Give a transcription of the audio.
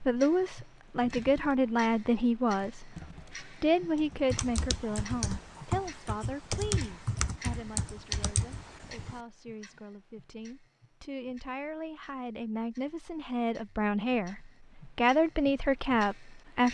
But Louis, like the good-hearted lad that he was, did what he could to make her feel at home. "Tell us, Father, please," added my sister Rosa, a tall, serious girl of 15, to entirely hide a magnificent head of brown hair, gathered beneath her cap